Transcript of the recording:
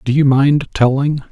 Do you mind telling?